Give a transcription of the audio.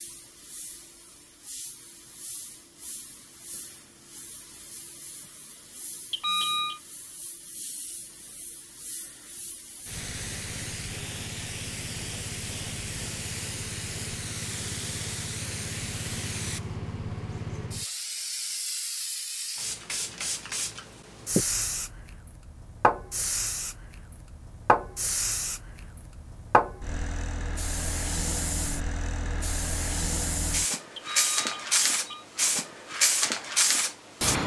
(no speech)